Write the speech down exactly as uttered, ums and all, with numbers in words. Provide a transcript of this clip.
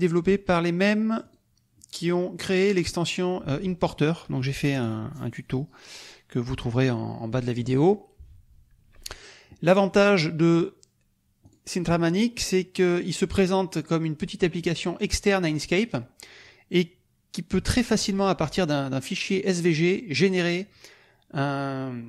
développé par les mêmes qui ont créé l'extension euh, Importer. Donc j'ai fait un, un tuto que vous trouverez en, en bas de la vidéo. L'avantage de Sintramanic, c'est qu'il se présente comme une petite application externe à Inkscape et qui peut très facilement, à partir d'un, d'un fichier S V G, générer un,